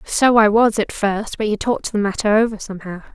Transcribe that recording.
So I was at first, but you talked the matter over somehow.